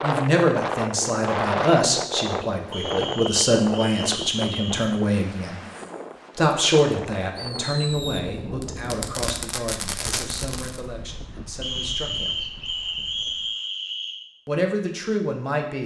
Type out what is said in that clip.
"You've never let things slide about us," she replied quickly, with a sudden glance which made him turn away again. Stopped short at that, and turning away, looked out across the garden as if some recollection had suddenly struck him. Whatever the true one might be,